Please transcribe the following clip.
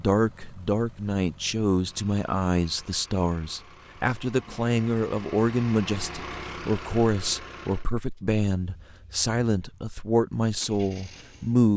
Dark, dark night shows to my eyes the stars. After the clangor of organ majestic, or chorus, or perfect band, silent athwart my soul, move